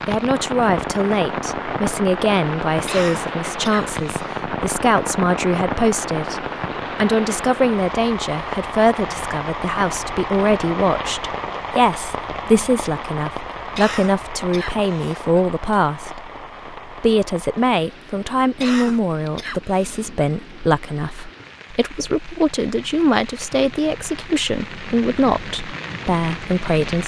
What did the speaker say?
They had not arrived till late, missing again by a series of mischances the scouts Marjorie had posted, and on discovering their danger had further discovered the house to be already watched. Yes, this is luck enough to repay me for all the past. Be it as it may, from time immemorial the place has been luck enough. It was reported that you might have stayed the execution, and would not. There and prayed in